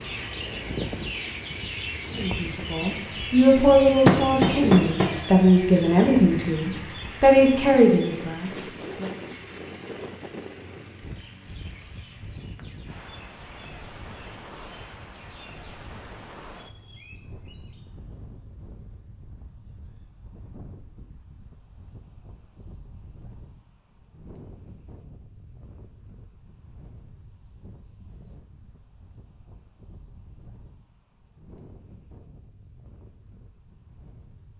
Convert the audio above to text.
In principle. You a poor little swathed kitten that he's given everything to, that he's carried in his breast.